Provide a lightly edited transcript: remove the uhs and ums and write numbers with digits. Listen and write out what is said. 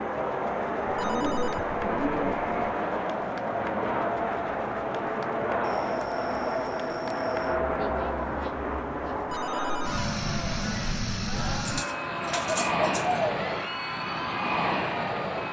(no speech)